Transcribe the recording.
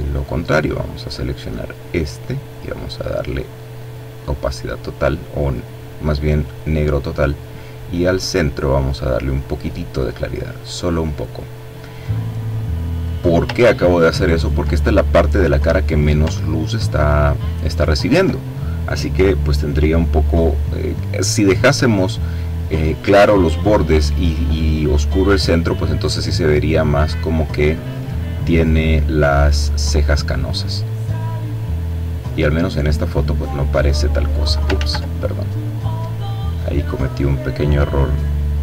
lo contrario, vamos a seleccionar este y vamos a darle opacidad total, o más bien negro total, y al centro vamos a darle un poquitito de claridad, solo un poco. ¿Por qué acabo de hacer eso? Porque esta es la parte de la cara que menos luz está recibiendo, así que pues tendría un poco, si dejásemos claro los bordes y oscuro el centro, pues entonces sí se vería más como que tiene las cejas canosas, y al menos en esta foto pues no parece tal cosa. Ups, perdón, ahí cometí un pequeño error